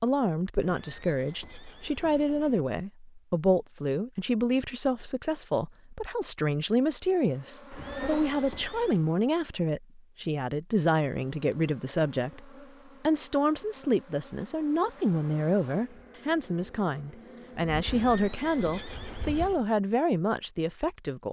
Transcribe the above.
Alarmed, but not discouraged, she tried it another way. A bolt flew, and she believed herself successful. But how strangely mysterious! But we have a charming morning after it," she added, desiring to get rid of the subject. "And storms and sleeplessness are nothing when they are over. Handsome is kind," and as she held her candle, the yellow had very much the effect of gold.